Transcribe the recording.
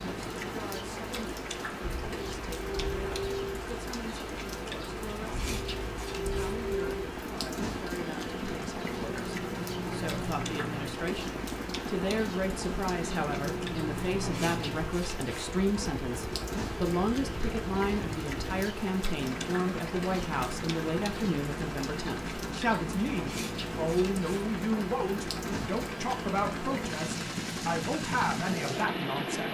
The administration. To their great surprise, however, in the face of that reckless and extreme sentence, the longest picket line of the entire campaign formed at the White House in the late afternoon of November 10th. Shouted to me, "Oh, no, you won't. Don't talk about protest. I won't have any of that nonsense."